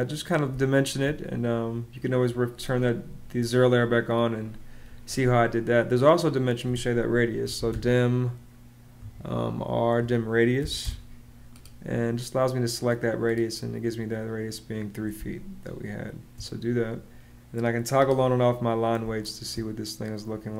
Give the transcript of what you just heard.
just kind of dimension it, and you can always turn the 0 layer back on and see how I did that. There's also a dimension. Let me show you that radius. So dim R, dim radius, and just allows me to select that radius, and it gives me that radius being 3 feet that we had. So do that, and then I can toggle on and off my line weights to see what this thing is looking like.